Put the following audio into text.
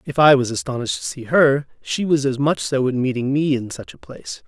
If I was astonished to see her, she was as much so in meeting me in such a place.